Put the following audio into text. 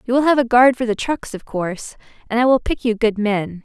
You will have a guard for the trucks, of course, and I will pick you good men.